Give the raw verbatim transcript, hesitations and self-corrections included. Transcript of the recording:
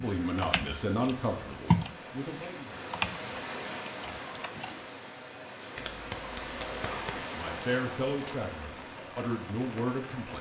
monotonous and uncomfortable. My fair fellow traveler uttered no word of complaint.